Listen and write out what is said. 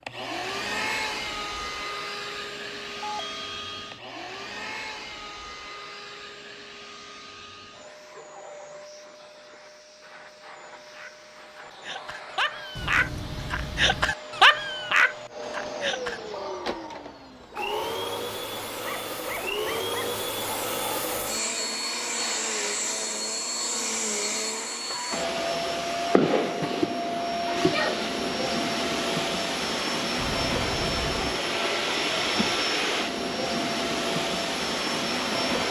(no speech)